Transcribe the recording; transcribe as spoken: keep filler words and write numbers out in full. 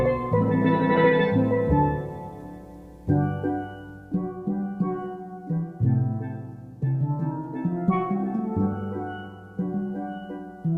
(no speech)